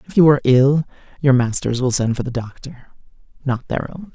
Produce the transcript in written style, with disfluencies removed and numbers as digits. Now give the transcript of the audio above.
If you are ill, your masters will send for the doctor, not their own.